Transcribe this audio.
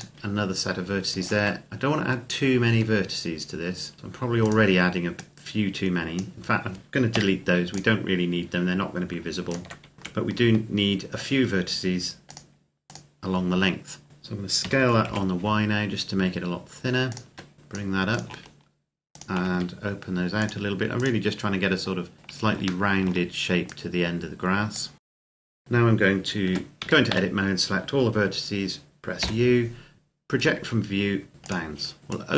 another set of vertices there. I don't want to add too many vertices to this, so I'm probably already adding a few too many. In fact, I'm going to delete those. We don't really need them, they're not going to be visible, but we do need a few vertices along the length. So I'm going to scale that on the Y now just to make it a lot thinner, bring that up and open those out a little bit. I'm really just trying to get a sort of slightly rounded shape to the end of the grass. Now I'm going to go into edit mode, select all the vertices, press U, project from view, bounce. We'll